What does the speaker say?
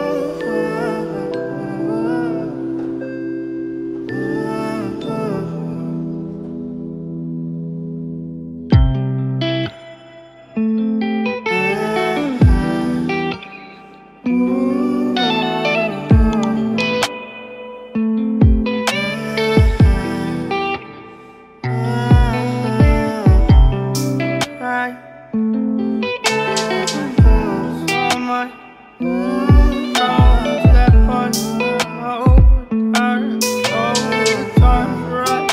(no speech)